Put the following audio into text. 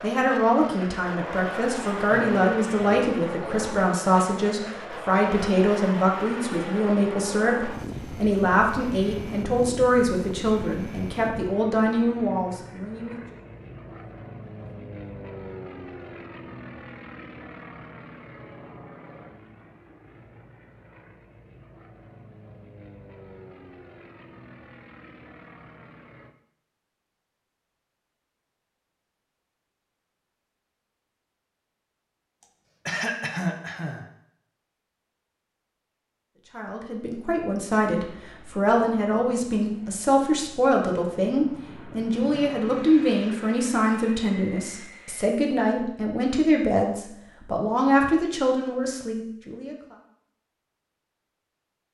They had a rollicking time at breakfast, for Gardy Lud was delighted with the crisp brown sausages, fried potatoes, and buckwheats with real maple syrup, and he laughed and ate and told stories with the children and kept the old dining room walls ringing with The child had been quite one-sided, for Ellen had always been a selfish, spoiled little thing, and Julia had looked in vain for any signs of tenderness. They said good night and went to their beds, but long after the children were asleep, Julia